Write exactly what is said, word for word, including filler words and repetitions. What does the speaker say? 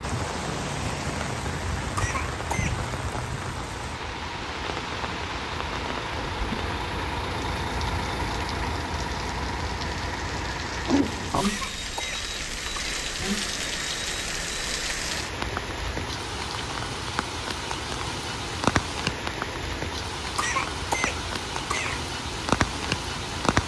(no speech)